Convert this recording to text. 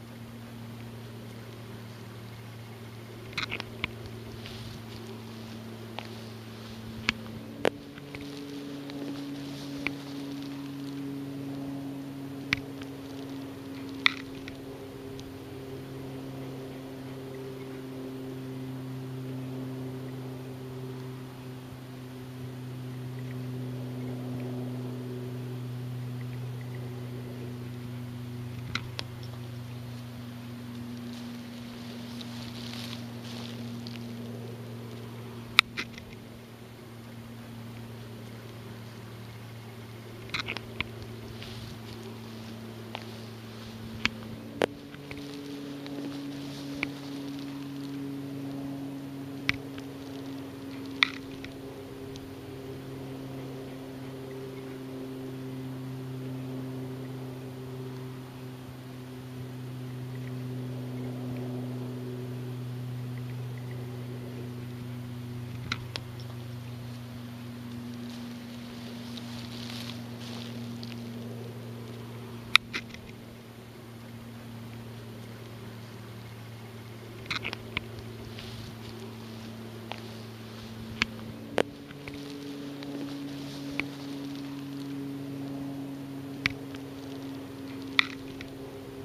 (no speech)